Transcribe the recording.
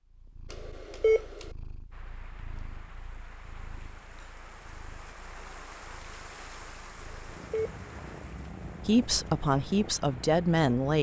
Heaps upon heaps of dead men lay